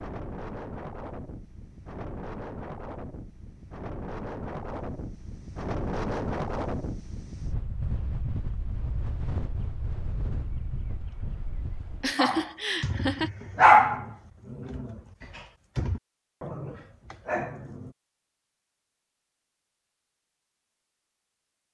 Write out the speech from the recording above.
(no speech)